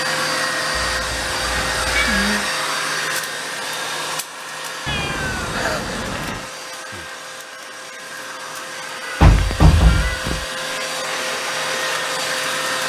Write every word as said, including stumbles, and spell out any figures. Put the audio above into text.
(no speech)